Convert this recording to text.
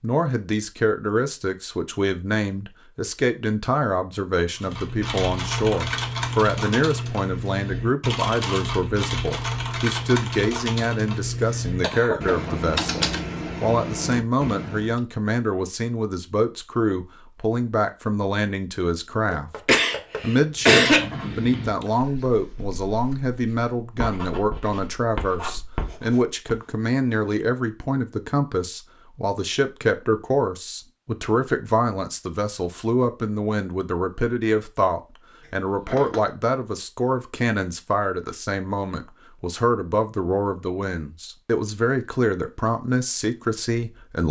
Nor had these characteristics which we have named escaped entire observation of the people on shore, for at the nearest point of land a group of idlers were visible, who stood gazing at and discussing the character of the vessel, while at the same moment her young commander was seen with his boat's crew pulling back from the landing to his craft. Amidship, beneath that long boat, was a long heavy metalled gun that worked on a traverse, and which could command nearly every point of the compass, while the ship kept her course. With terrific violence the vessel flew up in the wind with the rapidity of thought, and a report like that of a score of cannons fired at the same moment was heard above the roar of the winds. It was very clear that promptness, secrecy, and